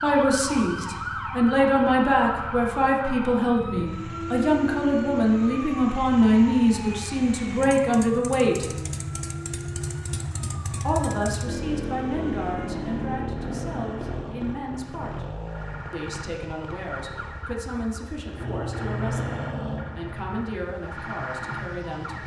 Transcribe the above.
I was seized and laid on my back where 5 people held me, a young colored woman leaping upon my knees which seemed to break under the weight. All of us were seized by men guards and dragged to cells in men's part. Police, taken unawares, could summon sufficient force to arrest them and commandeer enough cars to carry them to